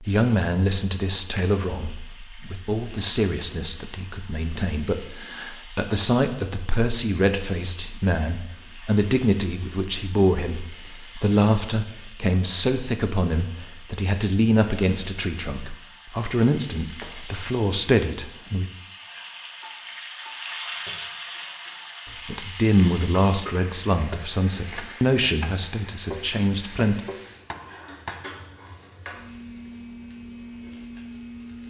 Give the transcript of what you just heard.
The young man listened to this tale of wrong with all the seriousness that he could maintain, but at the sight of the pursy, red-faced man, and the dignity with which he bore him, the laughter came so thick upon him that he had to lean up against a tree trunk. After an instant the floor steadied, and dim with the last red slant of sunset. In ocean her status had changed plenty.